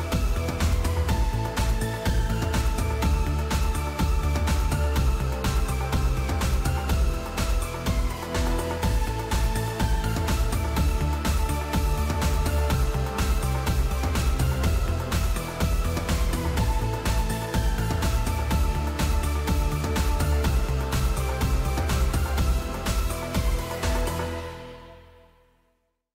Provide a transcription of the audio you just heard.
(no speech)